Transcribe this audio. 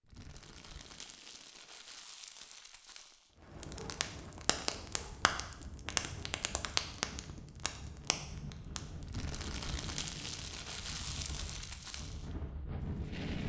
(no speech)